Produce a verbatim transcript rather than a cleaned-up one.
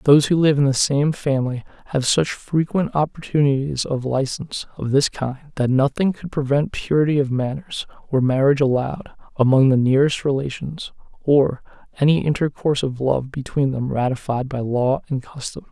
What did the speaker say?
Those who live in the same family have such frequent opportunities of license of this kind that nothing could prevent purity of manners or marriage allowed among the nearest relations, or any intercourse of love between them ratified by law and custom.